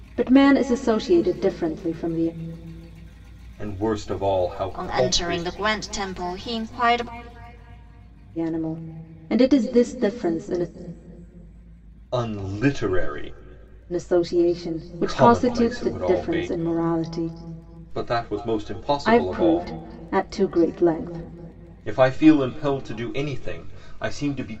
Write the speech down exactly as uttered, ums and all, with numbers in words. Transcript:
But man is associated differently from the... And worst of all, how... On entering the Grand Temple, he inquired about... the animal. And it is this difference in... a... unliterary... an association, which constitutes the difference in morality. But that was most impossible of all. I've proved, at too great length. If I feel impelled to do anything, I seem to be